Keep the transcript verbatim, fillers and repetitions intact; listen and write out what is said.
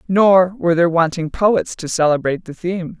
Nor were there wanting poets to celebrate the theme.